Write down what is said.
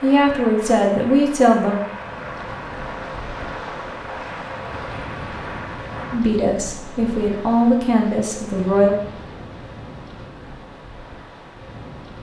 He afterwards said that we tell them beat us if we had all the canvas of the Royal